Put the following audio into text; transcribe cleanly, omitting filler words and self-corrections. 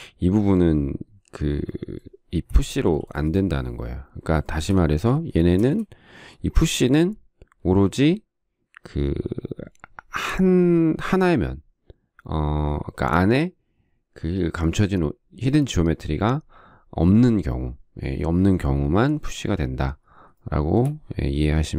이 부분은 이 푸시로 안 된다는 거예요. 그러니까 다시 말해서 얘네는 이 푸시는 오로지 하나의 면, 그러니까 안에 감춰진 히든 지오메트리가 없는 경우, 없는 경우만 푸시가 된다라고 이해하시면